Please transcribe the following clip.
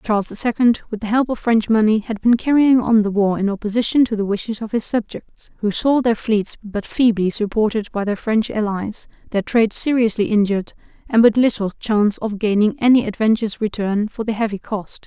Charles II, with the help of French money, had been carrying on the war in opposition to the wishes of his subjects, who saw their fleets but feebly supported by their French allies, their trade seriously injured, and with little chance of gaining any advantageous return for the heavy cost.